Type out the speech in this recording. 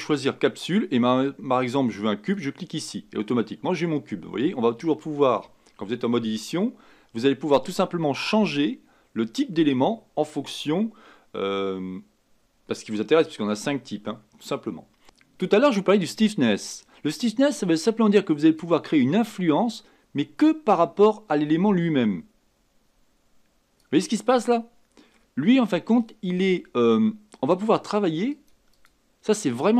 choisir capsule et par exemple je veux un cube, je clique ici et automatiquement j'ai mon cube. Vous voyez, on va toujours pouvoir, quand vous êtes en mode édition, vous allez pouvoir tout simplement changer le type d'élément en fonction de ce qui vous intéresse, puisqu'on a 5 types, hein, tout simplement. Tout à l'heure je vous parlais du stiffness. Le stiffness, ça veut simplement dire que vous allez pouvoir créer une influence, mais que par rapport à l'élément lui-même. Vous voyez ce qui se passe là? Lui, en fin de compte, il est, on va pouvoir travailler. Ça, c'est vraiment